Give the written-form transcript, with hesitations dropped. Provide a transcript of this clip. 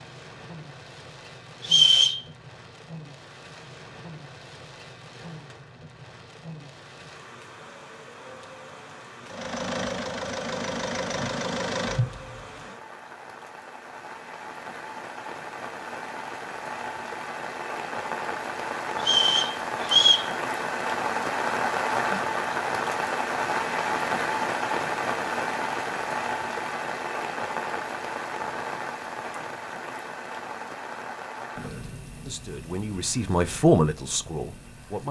When you received my former little scrawl,